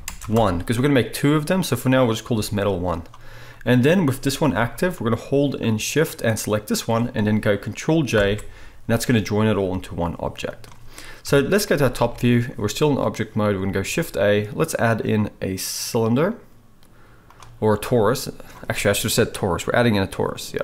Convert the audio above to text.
1, because we're going to make 2 of them. So for now, we'll just call this metal 1. And then with this one active, we're going to hold in Shift and select this one, and then go Control J, and that's going to join it all into one object. So let's go to our top view. We're still in object mode. We're going to go Shift A. Let's add in a cylinder or a torus. Actually, I should have said torus. We're adding in a torus. Yeah.